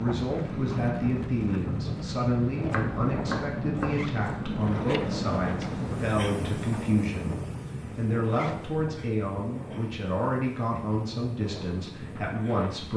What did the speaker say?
The result was that the Athenians, suddenly and unexpectedly attacked on both sides, fell into confusion, and their left towards Eion, which had already got on some distance, at once